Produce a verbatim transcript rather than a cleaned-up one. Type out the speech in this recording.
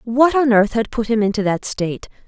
What on earth had put him into that state?